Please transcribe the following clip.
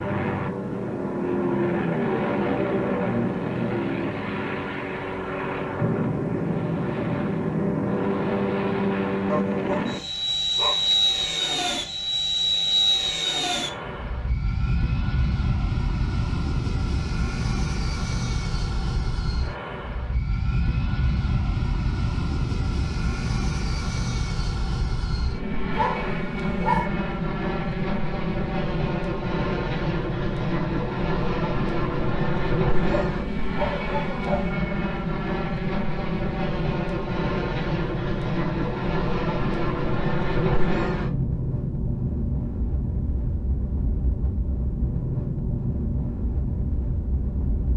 (no speech)